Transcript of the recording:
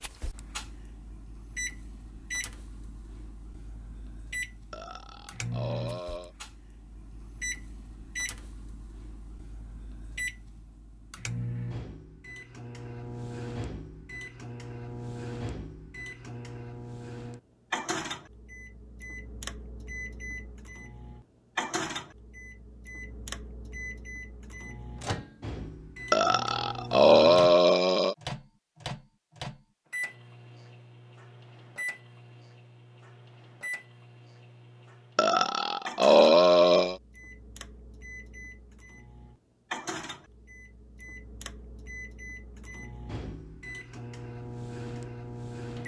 (no speech)